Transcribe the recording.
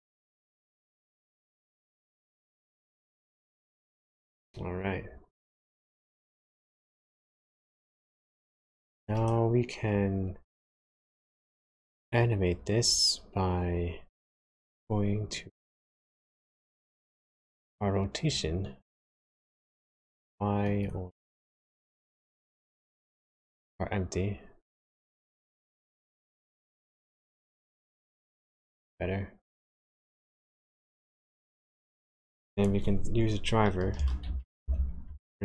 All right. Now we can animate this by going to our rotation, Y or empty. Better. And we can use a driver